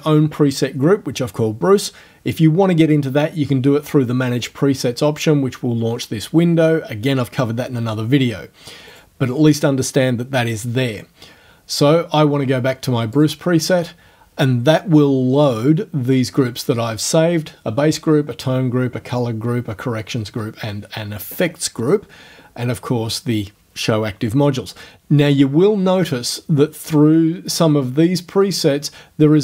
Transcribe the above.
own preset group, which I've called Bruce. If you want to get into that, you can do it through the Manage Presets option, which will launch this window. Again, I've covered that in another video, but at least understand that that is there. So I want to go back to my Bruce preset, and that will load these groups that I've saved: a base group, a tone group, a color group, a corrections group, and an effects group, and of course the show active modules. Now you will notice that through some of these presets there is